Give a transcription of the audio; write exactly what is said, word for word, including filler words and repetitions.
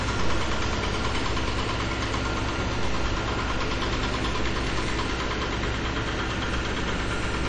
(no speech)